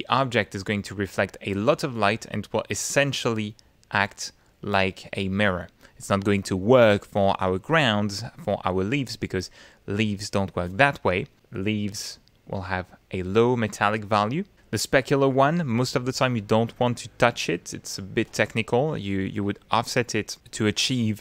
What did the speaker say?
the object is going to reflect a lot of light and will essentially act like a mirror. It's not going to work for our grounds, for our leaves, because leaves don't work that way. Leaves will have a low metallic value. The specular one, most of the time you don't want to touch it. It's a bit technical. You would offset it to achieve